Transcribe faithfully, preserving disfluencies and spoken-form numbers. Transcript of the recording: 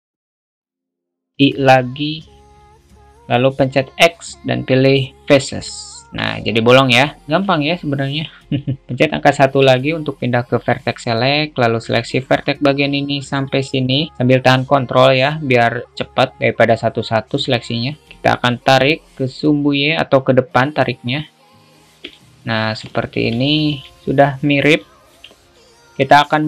I lagi, lalu pencet X dan pilih faces. Nah, jadi bolong ya. Gampang ya sebenarnya. Pencet angka satu lagi untuk pindah ke vertex select, lalu seleksi vertex bagian ini sampai sini sambil tahan kontrol ya, biar cepat daripada satu-satu seleksinya. Kita akan tarik ke sumbu Y atau ke depan tariknya. Nah, seperti ini sudah mirip. Kita akan